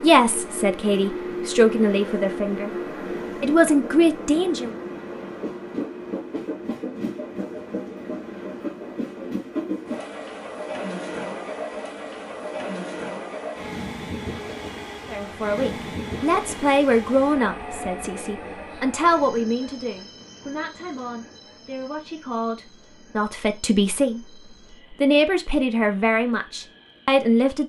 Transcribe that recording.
"Yes," said Katy, stroking the leaf with her finger. "It was in great danger." For a week. "Let's play we're grown up," said Cece, "and tell what we mean to do." From that time on, they were what she called not fit to be seen. The neighbours pitied her very much, and lifted